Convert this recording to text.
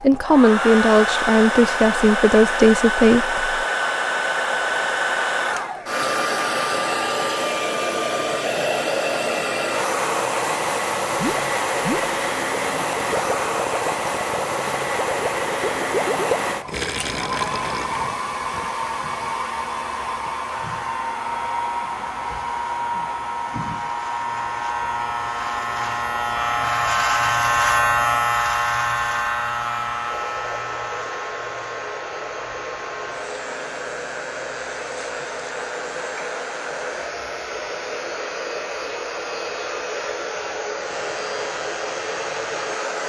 In common we indulged our enthusiasm for those days of faith.